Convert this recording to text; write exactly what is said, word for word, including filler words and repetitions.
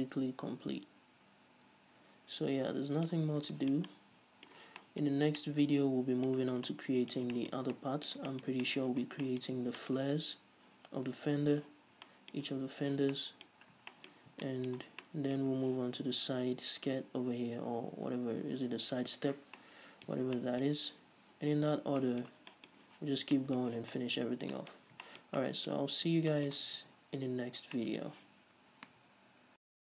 complete. So yeah, there's nothing more to do. In the next video, we'll be moving on to creating the other parts. I'm pretty sure we'll be creating the flares of the fender, each of the fenders, and then we'll move on to the side skirt over here, or whatever, is it a side step, whatever that is, and in that order we'll just keep going and finish everything off. Alright, so I'll see you guys in the next video.